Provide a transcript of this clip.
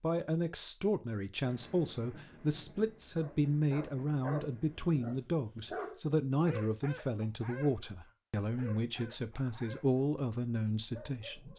By an extraordinary chance also, the splits had been made around and between the dogs, so that neither of them fell into the water, in which it surpasses all other known cetaceans.